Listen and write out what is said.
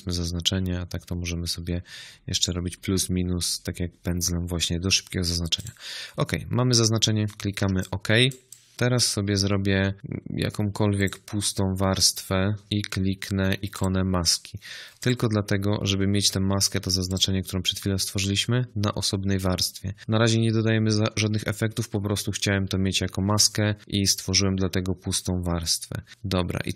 zaznaczenie, a tak to możemy sobie jeszcze robić plus, minus, tak jak pędzlem właśnie do szybkiego zaznaczenia. OK, mamy zaznaczenie, klikamy OK. Teraz sobie zrobię jakąkolwiek pustą warstwę i kliknę ikonę maski. Tylko dlatego, żeby mieć tę maskę, to zaznaczenie, którą przed chwilą stworzyliśmy, na osobnej warstwie. Na razie nie dodajemy żadnych efektów, po prostu chciałem to mieć jako maskę i stworzyłem dlatego pustą warstwę. Dobra, i